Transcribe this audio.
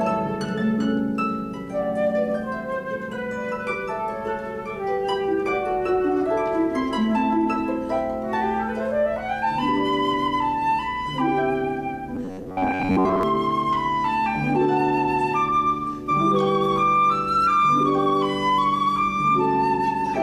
(no speech)